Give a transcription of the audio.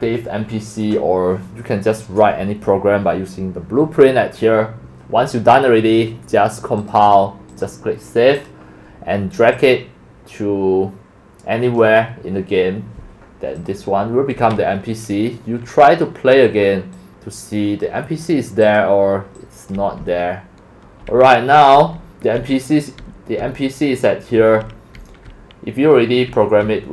Dave MPC, or you can just write any program by using the blueprint at here. Once you're done already, just compile, just click save and drag it to anywhere in the game. Then this one will become the NPC. You try to play again to see the NPC is there or it's not there. Alright, now the NPC is at here. If you already program it